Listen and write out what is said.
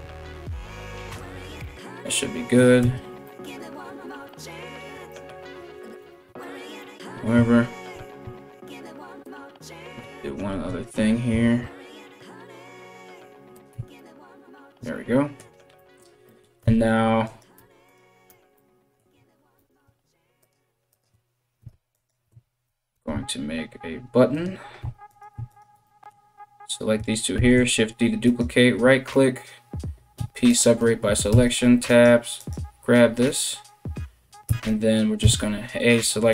That should be good. However, do one other thing here. There we go. And now going to make a button. Select these two here, Shift D to duplicate, right click, P separate by selection, tabs, grab this, and then we're just gonna select